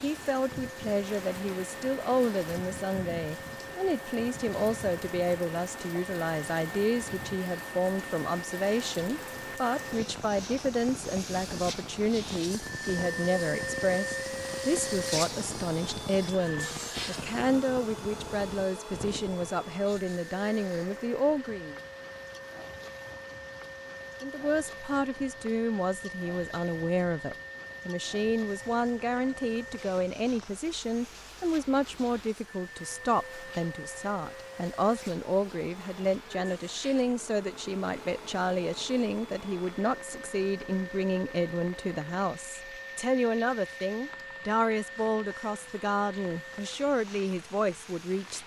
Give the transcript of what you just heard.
He felt with pleasure that he was still older than the Sangay, and it pleased him also to be able thus to utilize ideas which he had formed from observation, but which by diffidence and lack of opportunity he had never expressed. This was what astonished Edwin, the candour with which Bradlaugh's position was upheld in the dining room of the Augury. And the worst part of his doom was that he was unaware of it. The machine was one guaranteed to go in any position, and was much more difficult to stop than to start. And Osmond Orgreave had lent Janet a shilling so that she might bet Charlie a shilling that he would not succeed in bringing Edwin to the house. "Tell you another thing," Darius bawled across the garden. Assuredly his voice would reach